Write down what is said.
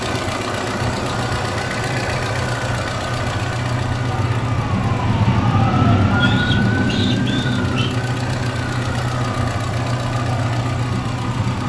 (no speech)